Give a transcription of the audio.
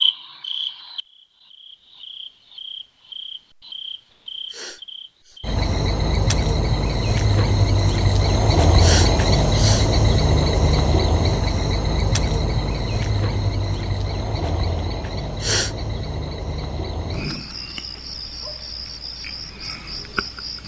(no speech)